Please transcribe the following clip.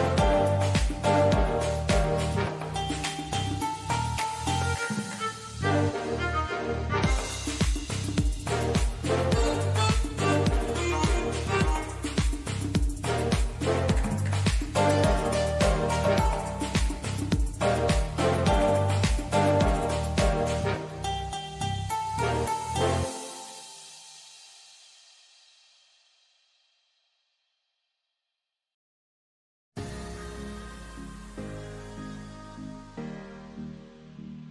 (no speech)